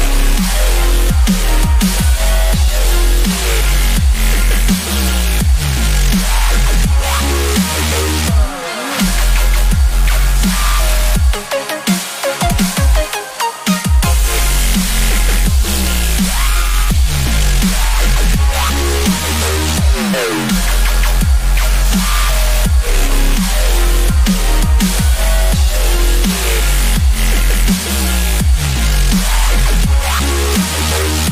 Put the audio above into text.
(no speech)